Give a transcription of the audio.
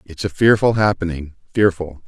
It's a fearful happening, fearful.